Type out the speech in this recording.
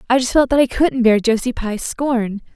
I just felt that I couldn't bear Josie Pye's scorn.